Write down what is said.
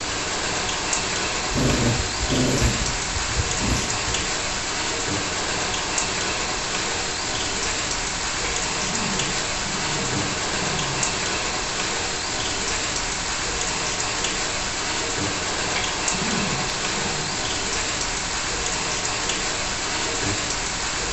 (no speech)